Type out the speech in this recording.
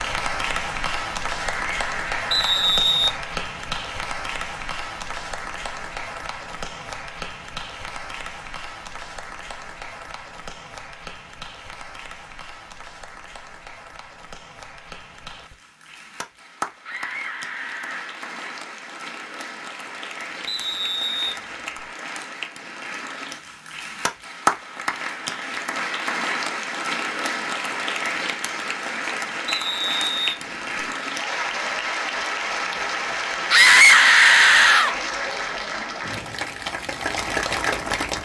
(no speech)